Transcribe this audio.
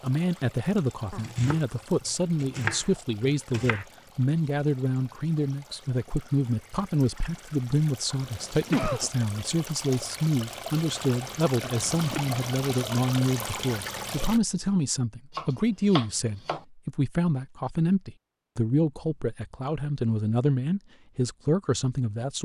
A man at the head of the coffin, a man at the foot, suddenly and swiftly raised the lid. The men gathered round, craned their necks with a quick movement. The coffin was packed to the brim with sawdust, tightly pressed down. The surface lay smooth, understood, leveled, as some hand had leveled it long years before. "You promised to tell me something. A great deal, you said, if we found that coffin empty." The real culprit at Cloudhampton was another man, his clerk or something of that sort.